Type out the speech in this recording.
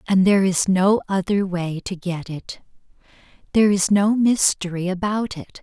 and there is no other way to get it. There is no mystery about it.